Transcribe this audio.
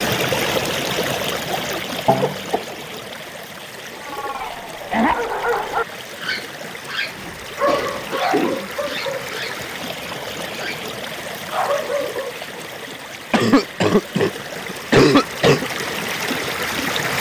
(no speech)